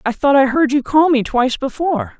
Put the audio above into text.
I thought I heard you call me twice before.